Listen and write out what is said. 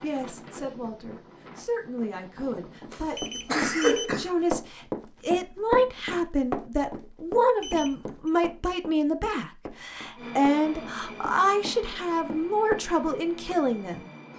Yes, said Walter. Certainly I could, but you see, Jonas, it might happen that one of them might bite me in the back, and I should have more trouble in killing them.